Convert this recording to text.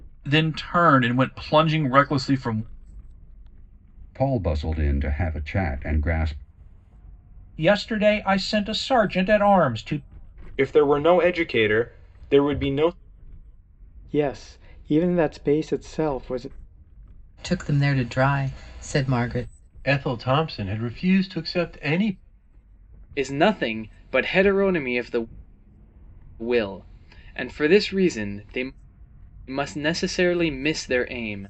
then turned and went plunging recklessly from... Paul bustled in to have a chat and grasped. Yesterday I sent a sergeant at arms to... If there were no educator, there would be no... Yes, even that space itself was... Took them there to dry, said Margaret. Ethel Thompson had refused to accept any... Is nothing but heteronomy of the will, and for this reason they must necessarily miss their aim.